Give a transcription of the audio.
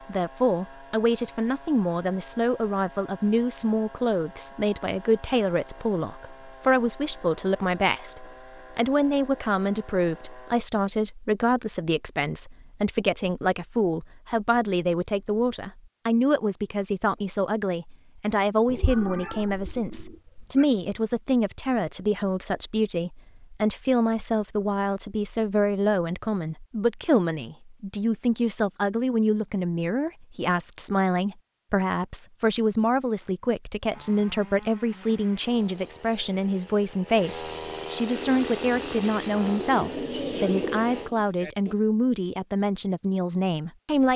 Therefore, I waited for nothing more than the slow arrival of new small clothes made by a good tailor at Porlock, for I was wishful to look my best; and when they were come and approved, I started, regardless of the expense, and forgetting, like a fool, how badly they would take the water. I knew it was because he thought me so ugly, and I have always hidden when he came ever since. To me it was a thing of terror to behold such beauty, and feel myself the while to be so very low and common. "But, Kilmeny, do you think yourself ugly when you look in a mirror?" he asked, smiling. Perhaps, for she was marvellously quick to catch and interpret every fleeting change of expression in his voice and face, she discerned what Eric did not know himself, that his eyes clouded and grew moody at the mention of Neil's name. "I'm like